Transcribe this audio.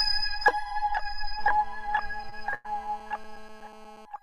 (no speech)